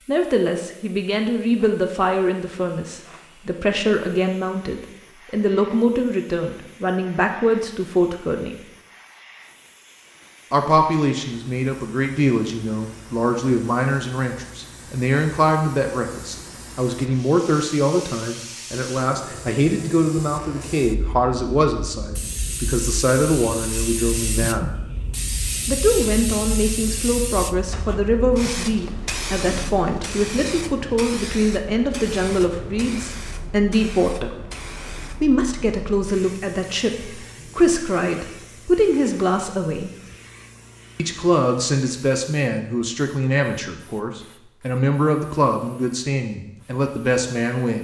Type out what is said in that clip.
Nevertheless, he began to rebuild the fire in the furnace. The pressure again mounted, and the locomotive returned, running backwards to Fort Kearny. Our population is made up a great deal, as you know, largely of miners and ranchers, and they are inclined to bet reckless. I was getting more thirsty all the time, and at last I hated to go to the mouth of the cave, hot as it was inside, because the sight of the water nearly drove me mad. The two went on making slow progress, for the river was deep at that point, with little foothold between the end of the jungle of reeds and deep water. "We must get a closer look at that ship," Chris cried, putting his glass away. Each club sent its best man, who was strictly an amateur, of course, and a member of the club in good standing, and let the best man win.